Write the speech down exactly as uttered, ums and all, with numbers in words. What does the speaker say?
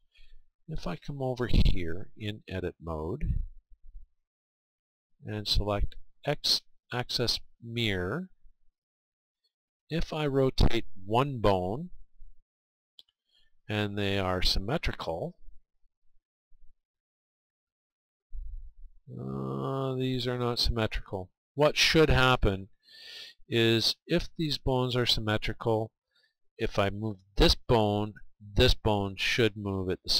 If I come over here in edit mode and select X axis mirror, if I rotate one bone and they are symmetrical, uh, these are not symmetrical. What should happen is if these bones are symmetrical, if I move this bone, this bone should move at the